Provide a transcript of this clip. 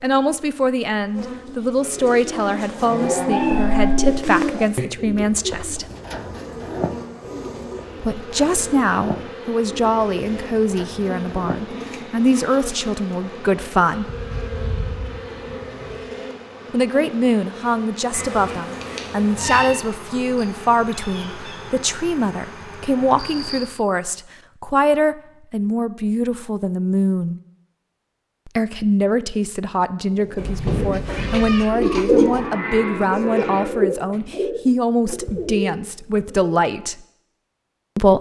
And almost before the end, the little storyteller had fallen asleep with her head tipped back against the tree man's chest. But just now, it was jolly and cozy here in the barn, and these earth children were good fun. When the great moon hung just above them, and the shadows were few and far between, the tree mother came walking through the forest, quieter and more beautiful than the moon. Eric had never tasted hot ginger cookies before, and when Nora gave him one, a big round one all for his own, he almost danced with delight.